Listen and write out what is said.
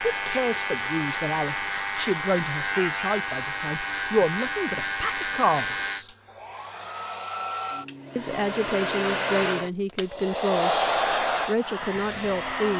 Who cares for you, said Alice. She had grown to her full size by this time. You're nothing but a pack of cards. His agitation was greater than he could control. Rachel could not help seeing